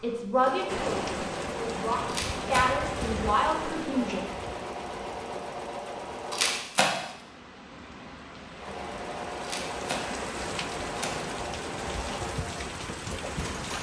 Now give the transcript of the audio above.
Its rugged coast with rocks scattered in wild confusion.